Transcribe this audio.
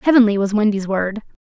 Heavenly was Wendy's word.